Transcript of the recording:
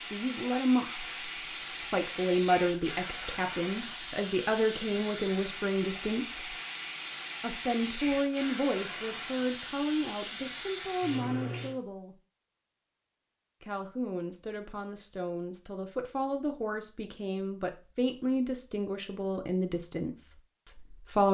Let him off," spitefully muttered the ex-captain, as the other came within whispering distance. A stentorian voice was heard calling out the simple monosyllable. Calhoun stood upon the stones till the footfall of the horse became but faintly distinguishable in the distance, followed